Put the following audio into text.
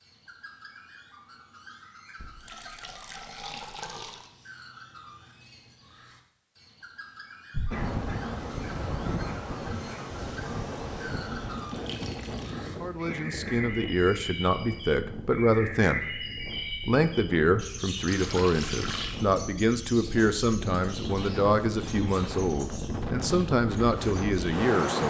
Cartilage and skin of the ear should not be thick, but rather thin. Length of ear from 3 to 4 inches. Knot begins to appear sometimes when the dog is a few months old, and sometimes not till he is a year or so